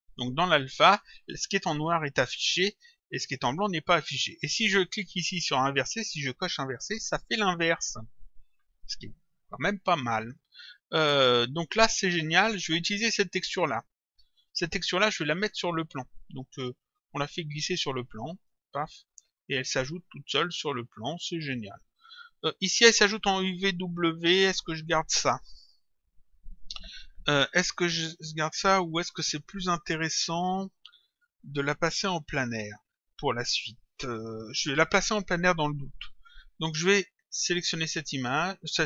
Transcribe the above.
Donc dans l'alpha, ce qui est en noir est affiché et ce qui est en blanc n'est pas affiché. Et si je clique ici sur inverser, si je coche inverser, ça fait l'inverse. Ce qui est quand même pas mal. Donc là c'est génial, je vais utiliser cette texture là. Cette texture là je vais la mettre sur le plan. Donc on la fait glisser sur le plan, paf, et elle s'ajoute toute seule sur le plan, c'est génial. Ici elle s'ajoute en UVW, est-ce que je garde ça? Est-ce que je garde ça ou est-ce que c'est plus intéressant de la passer en plein air pour la suite? Je vais la passer en plein air dans le doute. Donc je vais sélectionner cette image,